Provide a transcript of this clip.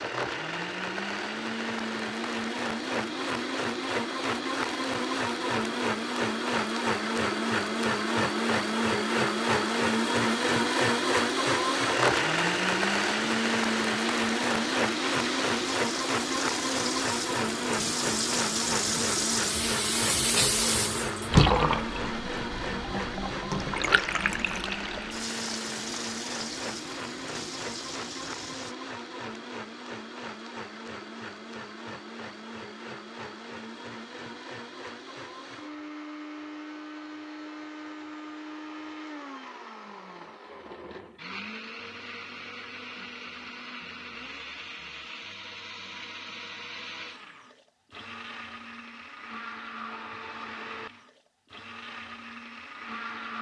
(no speech)